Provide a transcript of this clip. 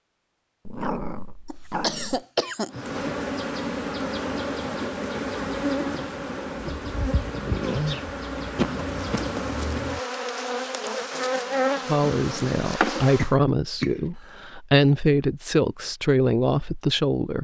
Collars now, I promise you, and faded silks trailing off at the shoulder.